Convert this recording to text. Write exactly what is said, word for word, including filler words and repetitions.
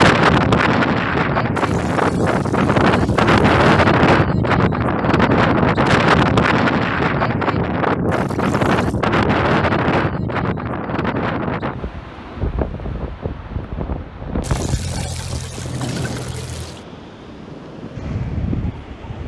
(no speech)